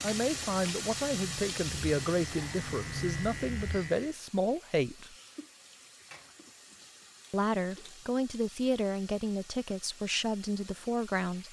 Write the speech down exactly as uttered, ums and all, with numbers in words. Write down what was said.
I may find that what I had taken to be a great indifference is nothing but a very small hate. Latter, going to the theater and getting the tickets were shoved into the foreground,